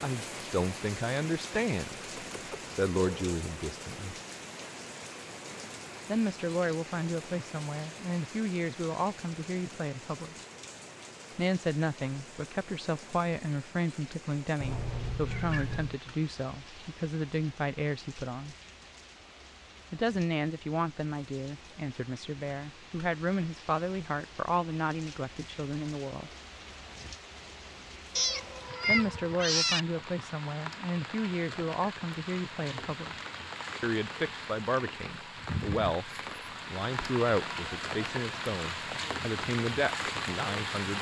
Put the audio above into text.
"I don't think I understand," said Lord Julian distantly. "Then Mr. Lorry will find you a place somewhere, and in a few years we will all come to hear you play in public." Nan said nothing, but kept herself quiet and refrained from tickling Demi, though strongly tempted to do so, because of the dignified airs he put on. "A dozen Nans if you want them, my dear," answered Mr. Bear, who had room in his fatherly heart for all the naughty, neglected children in the world. "Then Mr. Lorry will find you a place somewhere, and in a few years we will all come to hear you play in public." Period fixed by Barbicane. The well, lined throughout with its basin of stone, had attained the depth of 900